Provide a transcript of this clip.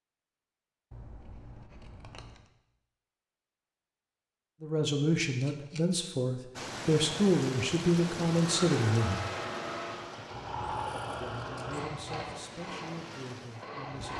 The resolution that thenceforth their schoolroom should be the common sitting room. Made himself especially agreeable when Miss